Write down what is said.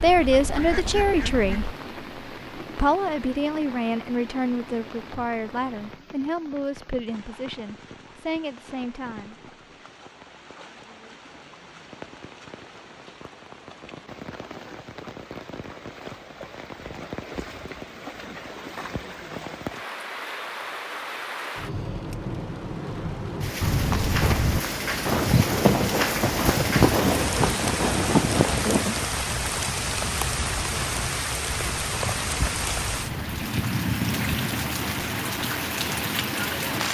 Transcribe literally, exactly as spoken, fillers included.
There it is, under the cherry tree. Paula obediently ran and returned with the required ladder, and helped Louis put it in position, saying at the same time,